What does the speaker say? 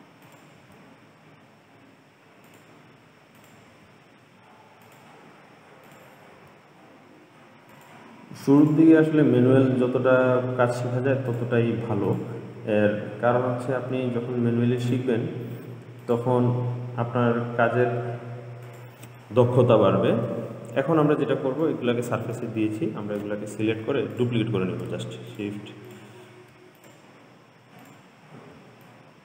শুরুর দিকে আসলে ম্যানুয়াল যতটা কাজ শেখা যায় ততটাই ভালো। এর কারণ হচ্ছে আপনি যখন ম্যানুয়ালি শিখবেন তখন আপনার কাজের দক্ষতা বাড়বে। এখন আমরা যেটা করব, এগুলাকে সারফেসে দিয়েছি, আমরা এগুলাকে সিলেক্ট করে ডুপ্লিকেট করে নেব। Just shift